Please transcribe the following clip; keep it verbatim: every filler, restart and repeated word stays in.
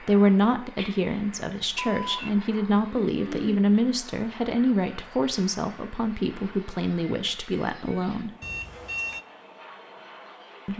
They were not adherents of his church, and he did not believe that even a minister had any right to force himself upon people who plainly wished to be let alone.